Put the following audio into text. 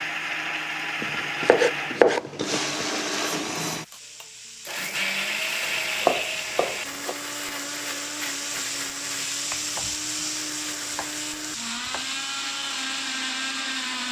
(no speech)